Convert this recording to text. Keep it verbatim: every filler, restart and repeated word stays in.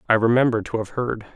I remember to have heard.